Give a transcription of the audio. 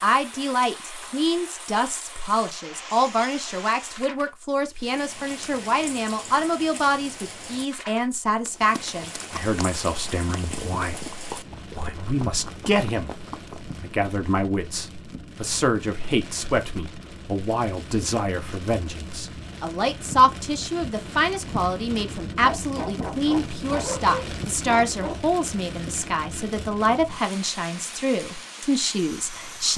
iDelight cleans, dusts, polishes all varnished or waxed woodwork, floors, pianos, furniture, white enamel, automobile bodies with ease and satisfaction. I heard myself stammering, Why, we must get him. I gathered my wits. A surge of hate swept me, a wild desire for vengeance. A light, soft tissue of the finest quality made from absolutely clean, pure stock. The stars are holes made in the sky so that the light of heaven shines through. And shoes.